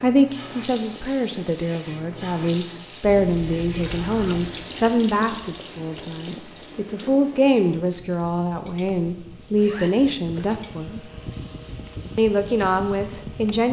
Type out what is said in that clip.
I think he says his prayers to the dear Lord for having spared him being taken home and shoving back through the full flood. It's a fool's game to risk your all that way and leave the nation desolate." Looking on with ingenuous